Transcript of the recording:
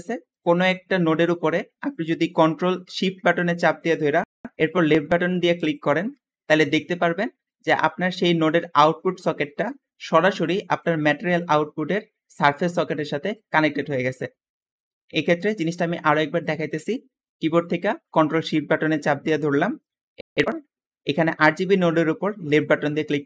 কোনো একটা নোডের উপরে আপনি যদি কন্ট্রোল শিফট বাটনে চাপ দিয়ে ধরা এরপর লেফট বাটন দিয়ে ক্লিক করেন তাহলে দেখতে পারবেন যে আপনার সেই নোডের আউটপুট সকেটটা সরাসরি আপনার ম্যাটেরিয়াল আউটপুটের সারফেস সকেটের সাথে কানেক্টেড হয়ে গেছে। এক্ষেত্রে জিনিসটা আমি আরো একবার দেখাইতেছি। কিবোর্ড থেকে কন্ট্রোল শিফট বাটনে চাপ দিয়ে ধরলাম, এরপর এখানে RGB নোডের উপর লেফট বাটন দিয়ে ক্লিক